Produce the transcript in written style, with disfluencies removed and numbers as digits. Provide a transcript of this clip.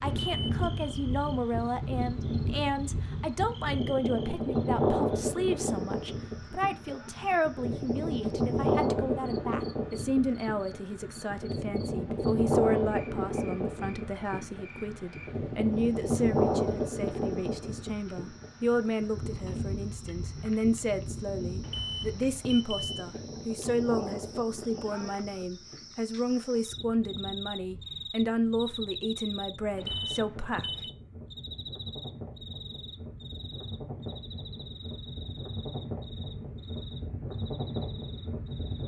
I can't cook, as you know, Marilla, and I don't mind going to a picnic without puffed sleeves so much, but I'd feel terribly humiliated if I had to go without a bath. It seemed an hour to his excited fancy before he saw a light pass along the front of the house he had quitted, and knew that Sir Richard had safely reached his chamber. The old man looked at her for an instant, and then said slowly, that this impostor, who so long has falsely borne my name, has wrongfully squandered my money, and unlawfully eaten my bread, shall pack.